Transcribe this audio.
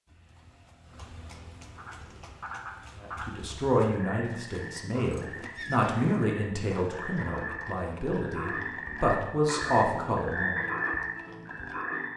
To destroy United States mail not merely entailed criminal liability, but was off-color.